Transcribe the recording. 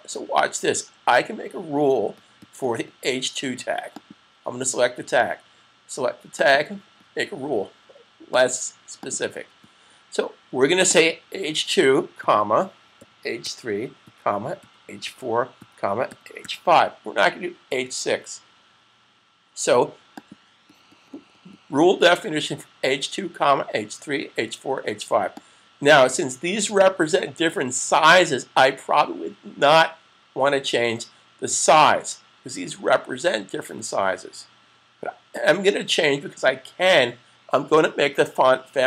So watch this. I can make a rule for the H2 tag. I'm going to select the tag. Select the tag, make a rule. Less specific. So we're going to say H2, comma, H3, comma, H4, comma, H5. We're not going to do H6. So rule definition for H2, comma, H3, H4, H5. Now, since these represent different sizes, I probably would not want to change the size because these represent different sizes. But I'm going to change because I can. I'm going to make the font family